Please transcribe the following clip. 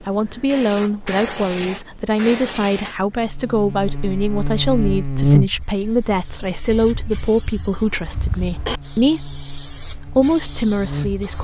I want to be alone, without worries, that I may decide how best to go about earning what I shall need to finish paying the debts I still owe to the poor people who trusted me. Almost timorously this